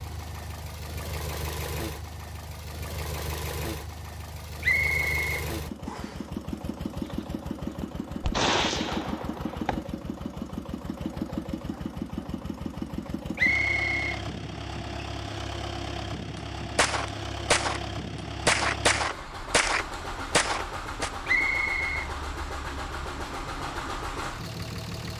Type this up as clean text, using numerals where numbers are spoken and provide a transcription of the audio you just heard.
(no speech)